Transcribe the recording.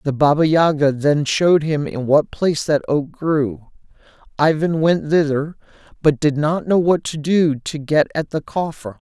The Baba Yaga then showed him in what place that oak grew. Ivan went thither, but did not know what to do to get at the coffer.